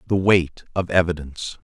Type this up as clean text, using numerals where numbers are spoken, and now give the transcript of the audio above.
The weight of evidence.